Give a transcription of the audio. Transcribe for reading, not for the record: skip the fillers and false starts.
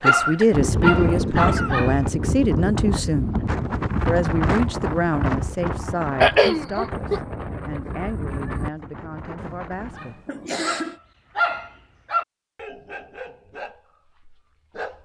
This we did as speedily as possible and succeeded none too soon. For as we reached the ground on the safe side, he stopped us and angrily demanded the contents of our basket.